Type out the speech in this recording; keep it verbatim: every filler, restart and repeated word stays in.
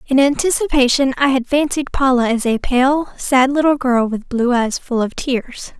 In anticipation, I had fancied Paula as a pale, sad little girl with blue eyes full of tears.